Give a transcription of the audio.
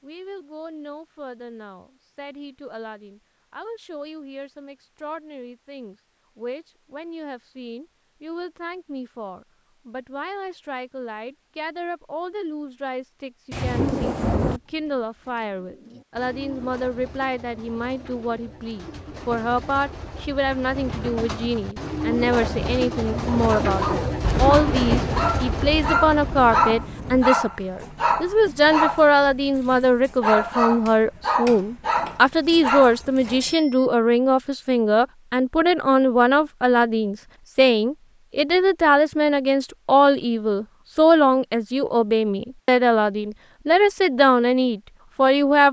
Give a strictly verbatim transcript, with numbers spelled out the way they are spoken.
"We will go no further now," said he to Aladdin. "I will show you here some extraordinary things, which, when you have seen, you will thank me for. But while I strike a light, gather up all the loose dry sticks you can see, to kindle a fire with." Aladdin's mother replied that he might do what he pleased. For her part, she would have nothing to do with genies, and never say anything more about them. All these he placed upon a carpet and disappeared. This was done before Aladdin's mother recovered from her swoon. After these words, the magician drew a ring off his finger and put it on one of Aladdin's, saying, "It is a talisman against all evil, so long as you obey me." Said Aladdin, "Let us sit down and eat, for you have